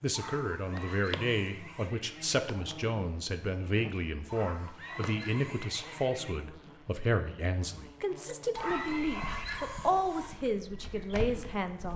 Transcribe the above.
This occurred on the very day on which Septimus Jones had been vaguely informed of the iniquitous falsehood of Harry Annesley. Consisted in a belief that all was his which he could lay his hands on.